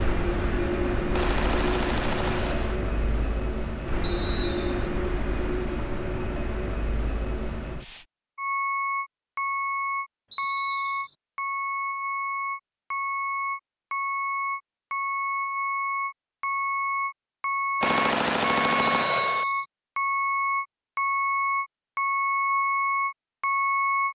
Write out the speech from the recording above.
(no speech)